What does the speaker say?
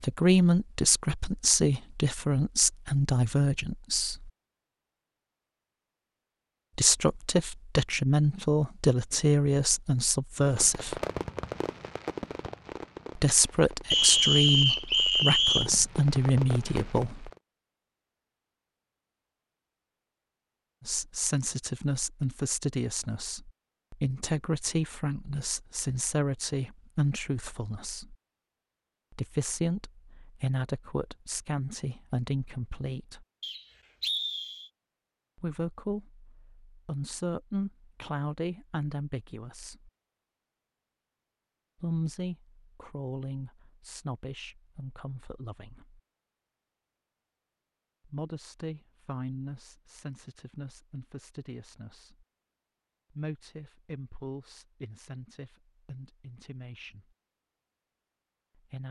agreement, discrepancy, difference, and divergence. Destructive, detrimental, deleterious, and subversive. Desperate, extreme, reckless, and irremediable. Sensitiveness and fastidiousness. Integrity, frankness, sincerity, and truthfulness. Deficient, inadequate, scanty, and incomplete. Equivocal, uncertain, cloudy, and ambiguous. Clumsy, crawling, snobbish, and comfort-loving. Modesty, fineness, sensitiveness, and fastidiousness. Motive, impulse, incentive, and intimation.